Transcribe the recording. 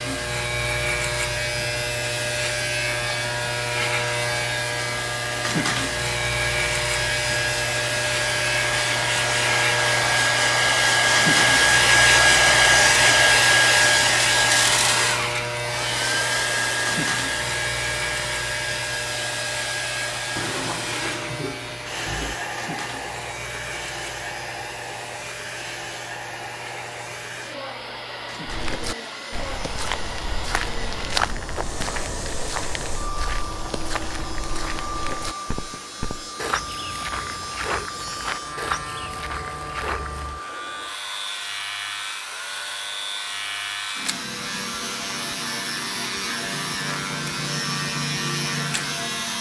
(no speech)